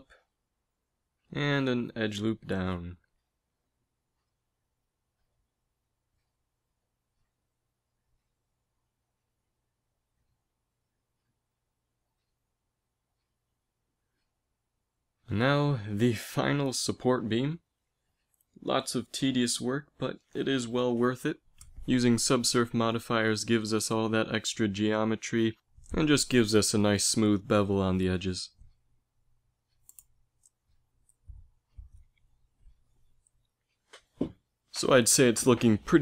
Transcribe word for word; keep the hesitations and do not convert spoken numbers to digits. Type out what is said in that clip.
and an edge loop down. Now, the final support beam. Lots of tedious work, but it is well worth it. Using subsurf modifiers gives us all that extra geometry, and just gives us a nice smooth bevel on the edges. So I'd say it's looking pretty